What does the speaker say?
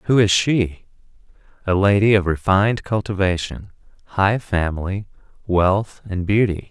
Who is she? A lady of refined cultivation, high family, wealth, and beauty.